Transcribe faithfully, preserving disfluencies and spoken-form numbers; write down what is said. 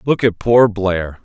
Look at poor Blair.